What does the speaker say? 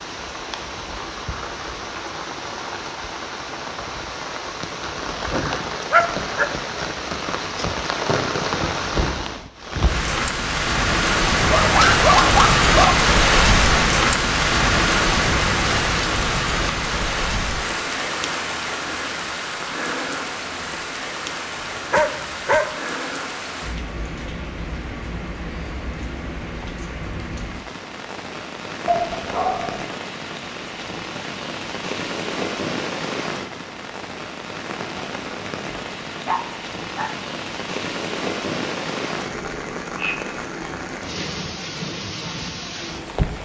(no speech)